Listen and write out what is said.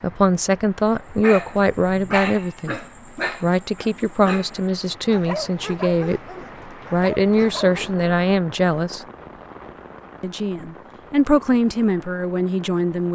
Upon second thought, you are quite right about everything. Right to keep your promise to Mrs. Toomey, since you gave it. Right in your assertion that I am jealous. And proclaimed him emperor when he joined them